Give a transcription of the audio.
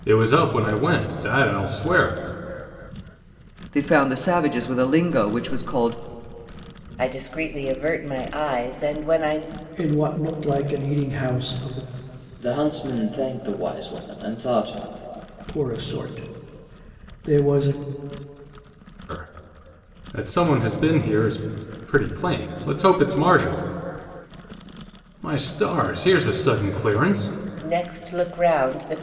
It was up when I went, that I'll swear. They found the savages with a lingo which was called... I discreetly avert my eyes, and when I... In what looked like an eating house of the... The huntsman thanked the wise woman and thought... Poor sort. There was a... That someone has been here is pretty plain. Let's hope it's Marshall. My stars, here's a sudden clearance. Next look round, the